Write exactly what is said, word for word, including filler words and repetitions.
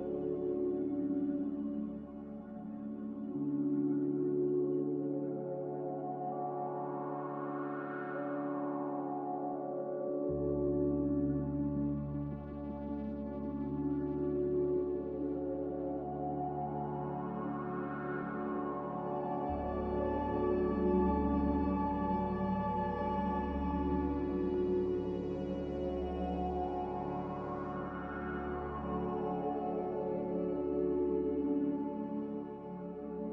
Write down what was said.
(no speech)